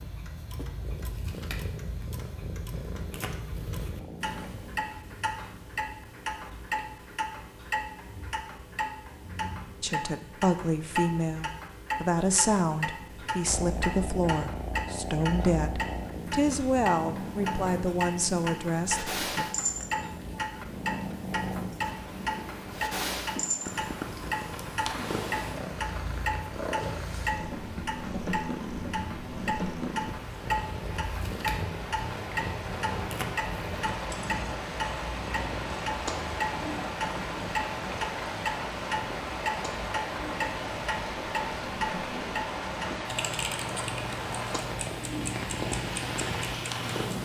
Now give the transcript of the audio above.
An ugly female. Without a sound, he slipped to the floor, stone dead. "'Tis well," replied the one so addressed.